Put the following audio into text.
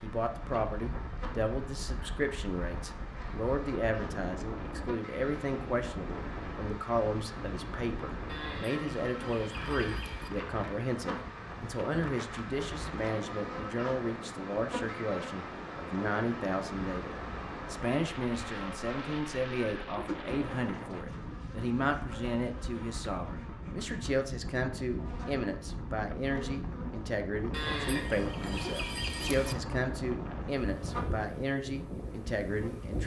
He bought the property, doubled the subscription rates, lowered the advertising, excluded everything questionable from the columns of his paper, made his editorials brief yet comprehensive, until under his judicious management the journal reached a large circulation of 90,000 daily. The Spanish minister in 1778 offered $800 for it, that he might present it to his sovereign. Mr. Childs has come to eminence by energy, integrity, and true faith in himself. Childs has come to eminence by energy, integrity, and